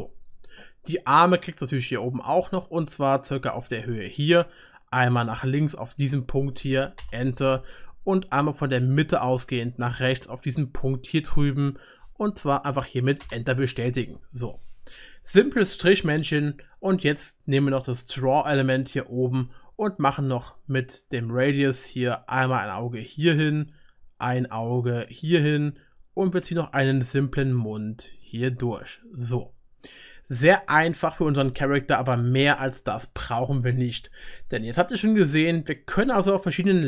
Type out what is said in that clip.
Die Arme kriegt natürlich hier oben auch noch, und zwar circa auf der Höhe hier. Einmal nach links auf diesem Punkt hier, Enter, und einmal von der Mitte ausgehend nach rechts auf diesen Punkt hier drüben, und zwar einfach hier mit Enter bestätigen. So, simples Strichmännchen, und jetzt nehmen wir noch das Draw-Element hier oben und machen noch mit dem Radius hier einmal ein Auge hier hin, ein Auge hier hin, und wir ziehen noch einen simplen Mund hier durch. So. Sehr einfach für unseren Charakter, aber mehr als das brauchen wir nicht. Denn jetzt habt ihr schon gesehen, wir können also auf verschiedenen